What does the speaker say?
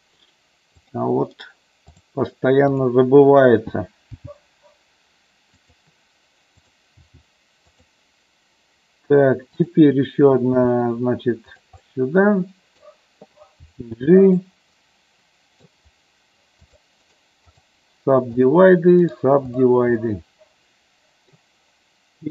А вот постоянно забывается. Так, теперь еще одна, значит, сюда. G. Subdivide.